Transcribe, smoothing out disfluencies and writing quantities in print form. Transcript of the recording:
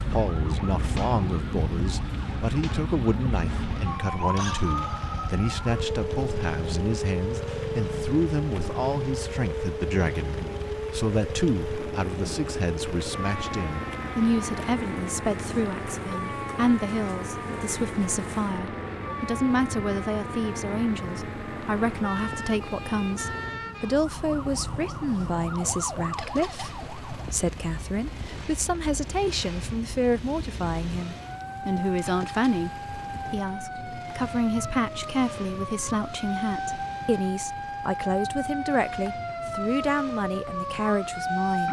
Paul was not fond of boulders, but he took a wooden knife and cut one in two. Then he snatched up both halves in his hands and threw them with all his strength at the dragon, so that 2 out of the 6 heads were smashed in. The news had evidently sped through Axeville and the hills with the swiftness of fire. It doesn't matter whether they are thieves or angels. I reckon I'll have to take what comes. Adolfo was written by Mrs. Radcliffe, said Catherine, with some hesitation from the fear of mortifying him. And who is Aunt Fanny? He asked, covering his patch carefully with his slouching hat. Guineas. I closed with him directly, threw down the money, and the carriage was mine.